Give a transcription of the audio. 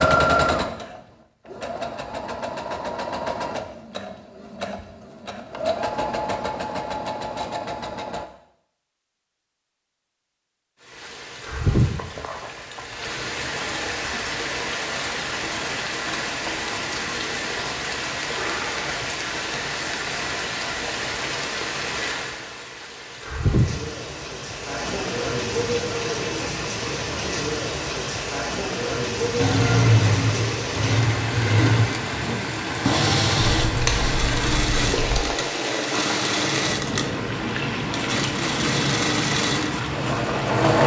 (no speech)